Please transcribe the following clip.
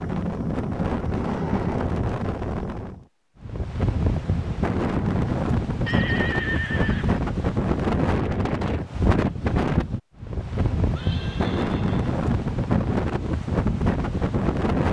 (no speech)